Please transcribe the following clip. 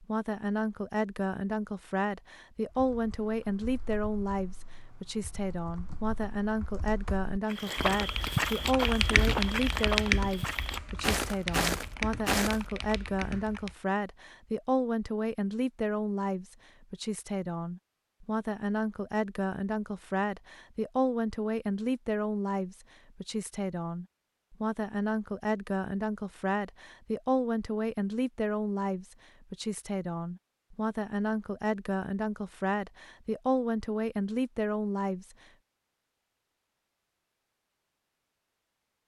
Mother and Uncle Edgar and Uncle Fred, they all went away and lived their own lives, but she stayed on. Mother and Uncle Edgar and Uncle Fred, they all went away and lived their own lives, but she stayed on. Mother and Uncle Edgar and Uncle Fred, they all went away and lived their own lives, but she stayed on. Mother and Uncle Edgar and Uncle Fred, they all went away and lived their own lives, but she stayed on. Mother and Uncle Edgar and Uncle Fred, they all went away and lived their own lives, but she stayed on. Mother and Uncle Edgar and Uncle Fred, they all went away and lived their own lives,